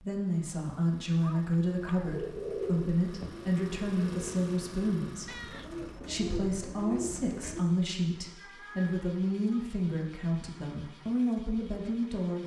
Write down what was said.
Then they saw Aunt Joanna go to the cupboard, open it, and return with the silver spoons. She placed all 6 on the sheet, and with a lean finger counted them. Owen opened the bedroom door